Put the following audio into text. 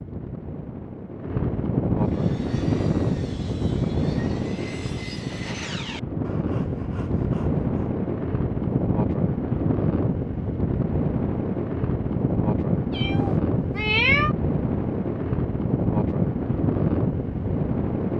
(no speech)